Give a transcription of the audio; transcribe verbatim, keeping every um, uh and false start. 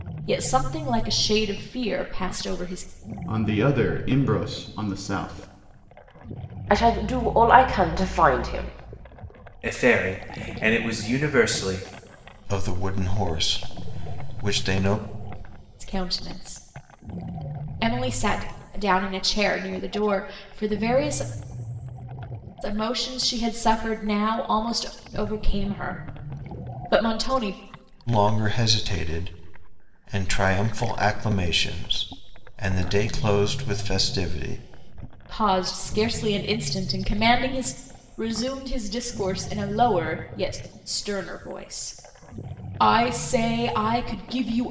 yet something like a shade of fear passed over his... On the other, Imbros, on the south. I shall do all I can to find him. Etheri, and it was universally... Of the wooden horse, which they know... Its countenance. Emily sat down in a chair near the door, for the various emotions she had suffered now almost overcame her. But Montoni... longer hesitated, and triumphal acclamations, and the day closed with festivity. Paused scarcely an instant, and commanding his... resumed his discourse in a lower, yet sterner voice. I say I could give you